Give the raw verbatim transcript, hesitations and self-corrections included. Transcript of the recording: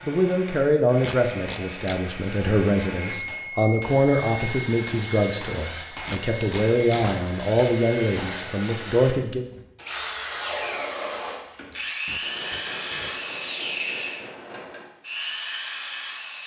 The widow carried on the dressmaking establishment at her residence on the corner opposite Meeks's drugstore, and kept a wary eye on all the young ladies from Miss Dorothy Gibb.